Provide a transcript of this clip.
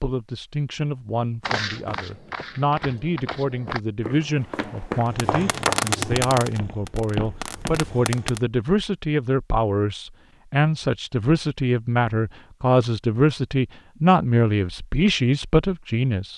the distinction of one from the other, not indeed according to the division of quantity, since they are incorporeal, but according to the diversity of their powers, and such diversity of matter causes diversity not merely of species, but of genus.